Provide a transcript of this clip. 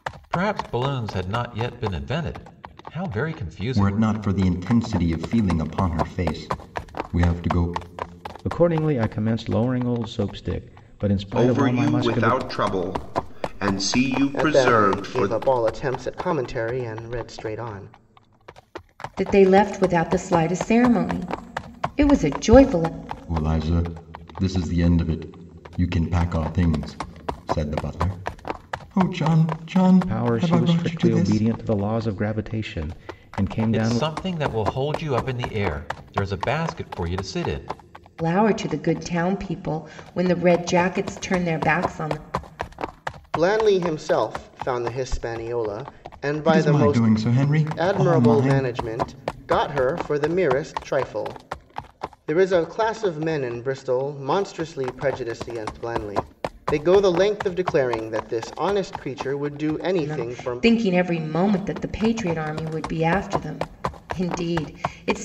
Perhaps balloons had not yet been invented. How very confusing. Were it not for the intensity of feeling upon her face. We have to go. Accordingly, I commenced lowering old Soapstick, but in spite of all my muscular... without trouble, and see you preserved for... gave up all attempts at commentary and read straight on. That they left without the slightest ceremony. It was a joyful... Eliza, this is the end of it. You can pack our things, said the butler. Oh, John, Power, she was strictly obedient to the laws of gravitation, and came down... It's something that will hold you up in the air. There's a basket for you to sit in. Flower to the good town people when the red jackets turned their backs on them. Blandly himself found the Hispaniola, and by the most doing, Sir Henry? Admirable management, got her for the merest trifle. There is a class of men in Bristol monstrously prejudiced against Blandly. They go the length of declaring that this honest creature would do anything for... Thinking every moment that the Patriot Army would be after them. Indeed, it's